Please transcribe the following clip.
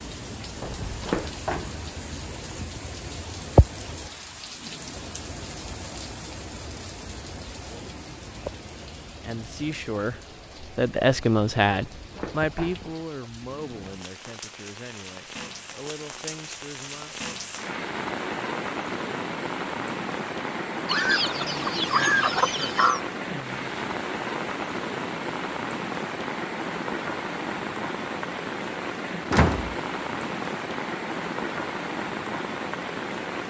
And the seashore that the Eskimos had. My people are mobile in their temperatures anyway. A little thing stirs them up.